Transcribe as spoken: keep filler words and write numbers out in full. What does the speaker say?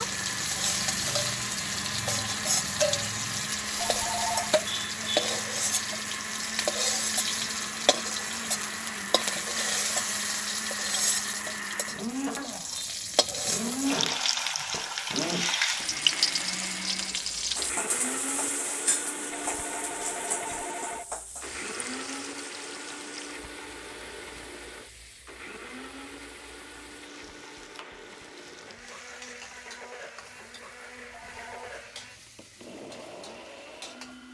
(no speech)